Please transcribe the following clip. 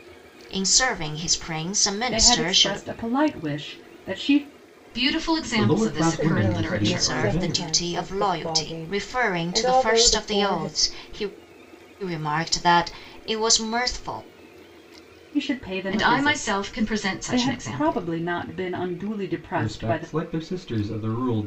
In serving his prince, a minister should a polite wish that she. Beautiful examples of this occur in literature. Observe the duty of loyalty. Referring to the first of the oaths, he remarked that it was mirthful. He should pay them. And I myself can present such an example. They had probably not been unduly depressed by the like their sisters of the rule.